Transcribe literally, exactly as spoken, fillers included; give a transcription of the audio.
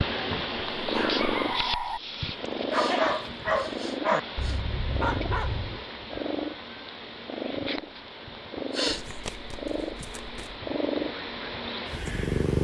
(no speech)